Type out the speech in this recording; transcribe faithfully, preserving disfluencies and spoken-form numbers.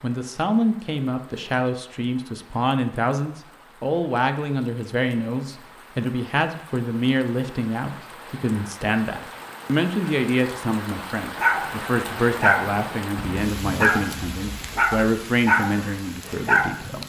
When the salmon came up the shallow streams to spawn in thousands, all waggling under his very nose, it would be hazard for the mere lifting out. He couldn't stand that. I mentioned the idea to some of my friends. The first burst out laughing at the end of my opening sentence, so I refrained from entering into further details.